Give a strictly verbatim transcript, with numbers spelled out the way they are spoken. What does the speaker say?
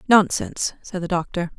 "Nonsense," said the doctor.